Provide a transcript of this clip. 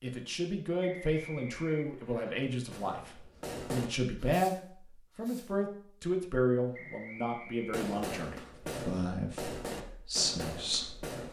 If it should be good, faithful, and true, it will have ages of life. And if it should be bad, from its birth to its burial will not be a very long journey. 5, 6...